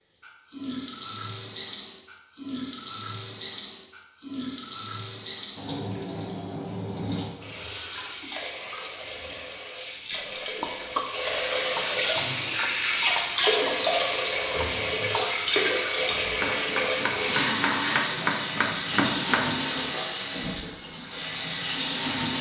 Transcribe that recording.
(no speech)